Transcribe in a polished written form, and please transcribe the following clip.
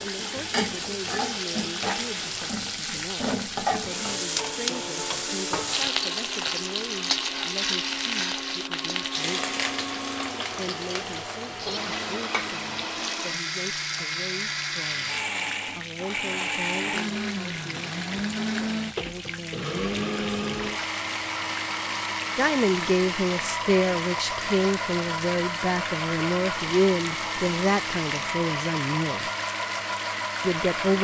And of course, it was a day really nearly hid from everything else. So he was a stranger, and despite the rest of the noise, let him see it was not Blake. And made him so inside that he went away crying. A lantern burned in his house near the fire, and the old man went to sleep. Diamond gave him a stare which came from the very back of the north wind, where that kind of thing is unknown. Would get over